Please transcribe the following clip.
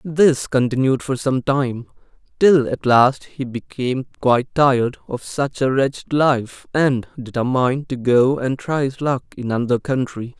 This continued for some time, till at last he became quite tired of such a wretched life and determined to go and try his luck in another country.